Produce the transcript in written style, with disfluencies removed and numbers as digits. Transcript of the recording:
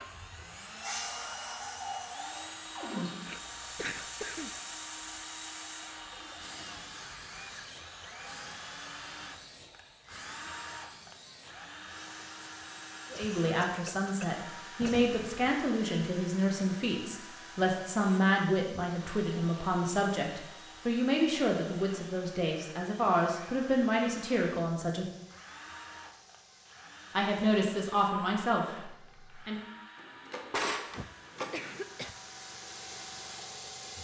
Ably after sunset, he made but scant allusion to his nursing feats, lest some mad wit might have twitted him upon the subject, for you may be sure that the wits of those days, as of ours, could have been mighty satirical on such a... I have noticed this often myself, and